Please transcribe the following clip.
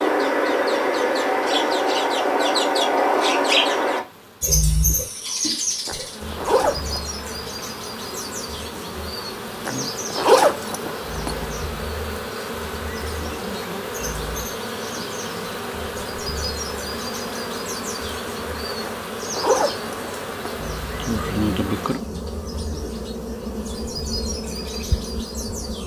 Ini ada beker.